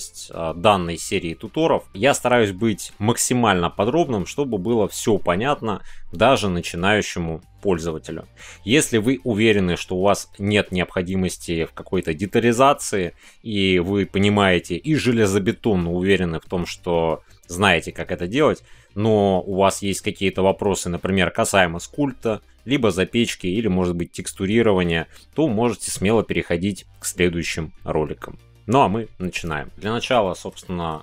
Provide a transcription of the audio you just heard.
часть данной серии туторов. Я стараюсь быть максимально подробным, чтобы было все понятно даже начинающему пользователю. Если вы уверены, что у вас нет необходимости в какой-то детализации, и вы понимаете и железобетонно уверены в том, что знаете, как это делать, но у вас есть какие-то вопросы, например, касаемо скульпта, либо запечки, или, может быть, текстурирования, то можете смело переходить к следующим роликам. Ну а мы начинаем. Для начала, собственно,